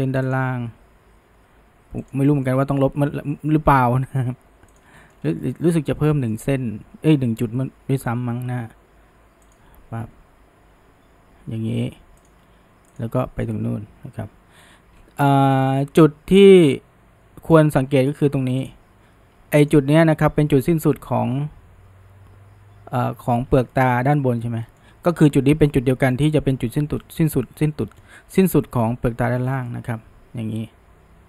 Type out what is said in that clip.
เส้นด้านล่างไม่รู้เหมือนกันว่าต้องลบหรือเปล่านะครับรู้สึกจะเพิ่ม1เส้น1จุดมันด้วยซ้ำมั้งนะปั๊บอย่างนี้แล้วก็ไปตรงนู้นนะครับจุดที่ควรสังเกตก็คือตรงนี้ไอจุดนี้นะครับเป็นจุดสิ้นสุดของเปลือกตาด้านบนใช่ไหมก็คือจุดนี้เป็นจุดเดียวกันที่จะเป็นจุดสิ้นสุดของเปลือกตาด้านล่างนะครับอย่างนี้